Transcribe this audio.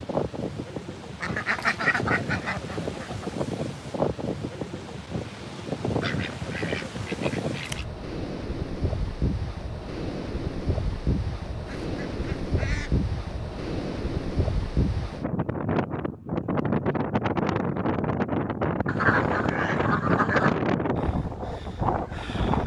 (no speech)